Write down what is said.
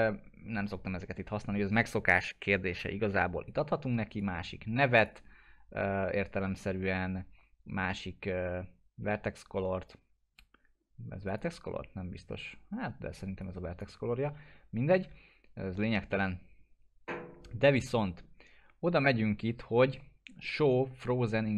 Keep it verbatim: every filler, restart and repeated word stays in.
nem szoktam ezeket itt használni, hogy ez megszokás kérdése igazából. Itt adhatunk neki másik nevet, értelemszerűen másik vertex colort. Ez vertex color? Nem biztos. Hát, de szerintem ez a vertex colorja. Mindegy, ez lényegtelen. De viszont oda megyünk itt, hogy show frozen